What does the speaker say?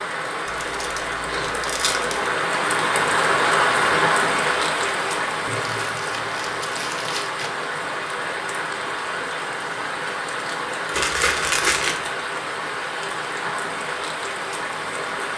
(no speech)